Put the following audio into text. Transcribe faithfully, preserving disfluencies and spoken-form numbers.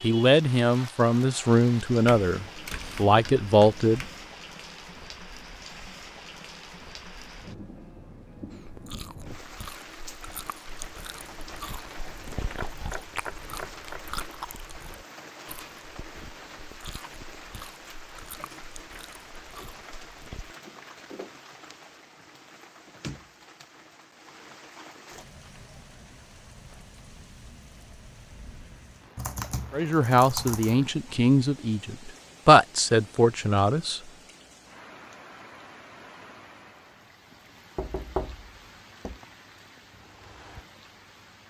He led him from this room to another, like it vaulted. Treasure house of the ancient kings of Egypt. But, said Fortunatus,